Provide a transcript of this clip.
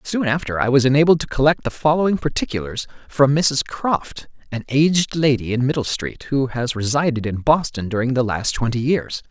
Soon after, I was enabled to collect the following particulars from Mrs. Croft, an aged lady in Middle Street who has resided in Boston during the last 20 years.